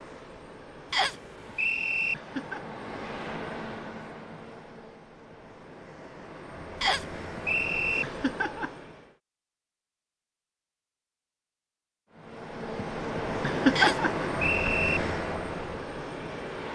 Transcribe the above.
(no speech)